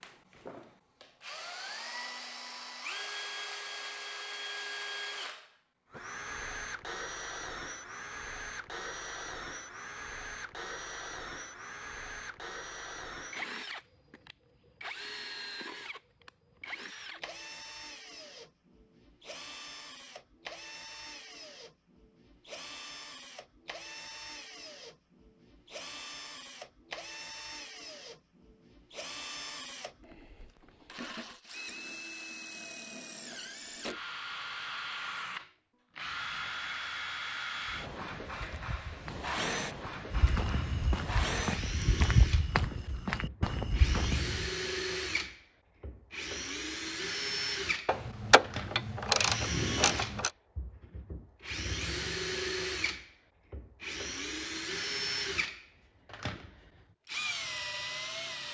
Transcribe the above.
(no speech)